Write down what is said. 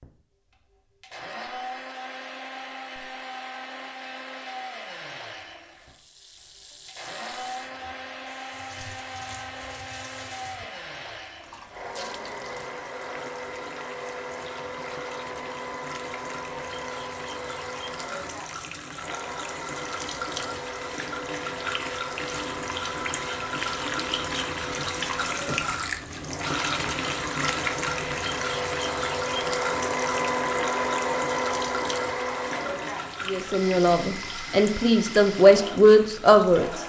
Yes, in your love. And please don't waste words over it.